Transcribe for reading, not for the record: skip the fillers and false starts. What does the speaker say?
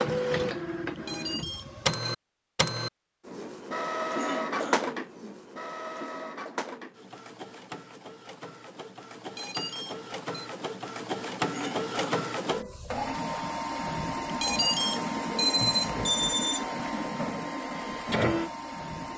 (no speech)